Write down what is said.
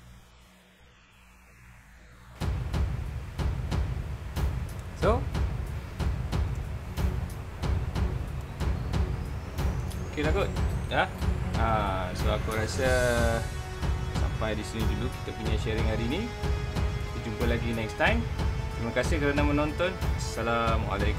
So, okey lah kot ya. So aku rasa sampai di sini dulu kita punya sharing hari ni. Kita jumpa lagi next time. Terima kasih kerana menonton. Assalamualaikum.